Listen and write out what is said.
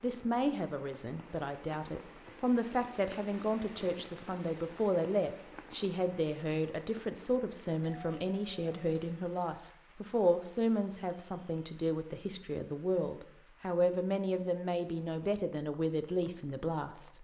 This may have arisen, but I doubt it, from the fact that having gone to church the Sunday before they left, she had there heard a different sort of sermon from any she had heard in her life. Before, sermons have something to do with the history of the world. However, many of them may be no better than a withered leaf in the blast.